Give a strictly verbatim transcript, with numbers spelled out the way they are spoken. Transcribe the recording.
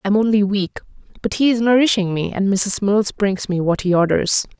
I'm only weak, but he is nourishing me and Missus Mills brings me what he orders.